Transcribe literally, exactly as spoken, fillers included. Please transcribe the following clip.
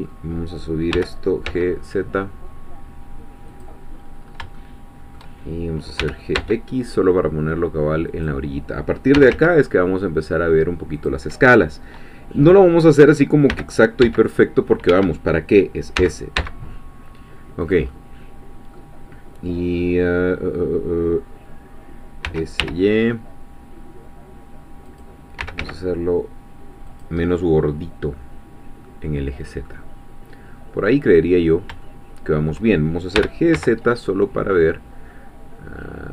Vamos a subir esto G Z y vamos a hacer G X solo para ponerlo cabal en la orillita. A partir de acá es que vamos a empezar a ver un poquito las escalas. No lo vamos a hacer así como que exacto y perfecto, porque vamos, ¿para qué es S? Ok. Y uh, uh, uh, S Y. Vamos a hacerlo menos gordito en el eje Z. Por ahí creería yo que vamos bien. Vamos a hacer G Z solo para ver. Uh,